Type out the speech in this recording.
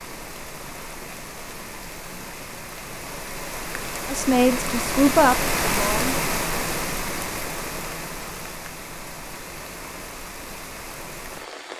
Maids can swoop up.